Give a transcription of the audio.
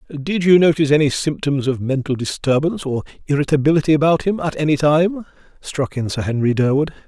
Did you notice any symptoms of mental disturbance or irritability about him at any time?" struck in Sir Henry Durwood.